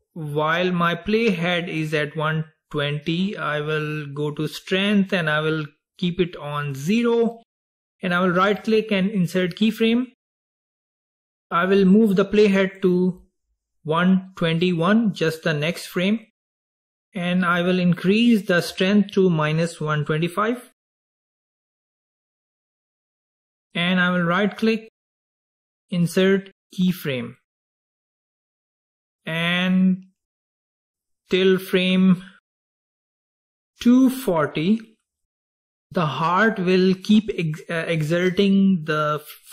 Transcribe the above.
while my playhead is at 120, I will go to strength and I will keep it on 0, and I will right click and insert keyframe. I will move the playhead to 121, just the next frame, and I will increase the strength to -125, and I will right click, insert keyframe, and till frame 240 the heart will keep exerting the